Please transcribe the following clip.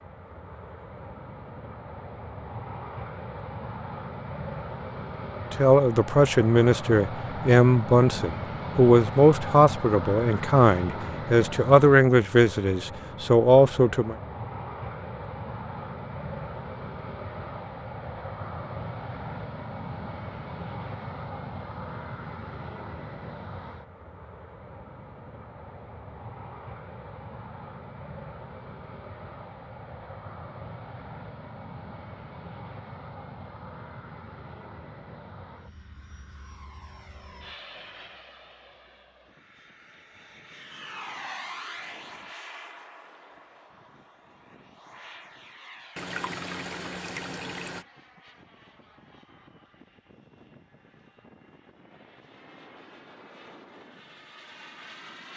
Tell of the Prussian minister M. Bunsen, who was most hospitable and kind as to other English visitors, so also to my